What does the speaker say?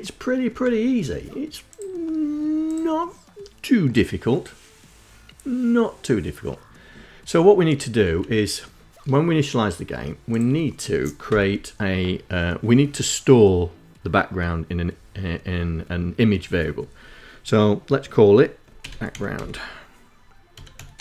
It's pretty easy. It's not too difficult. Not too difficult. So what we need to do is, when we initialize the game, we need to create a we need to store the background in an image variable. So let's call it background.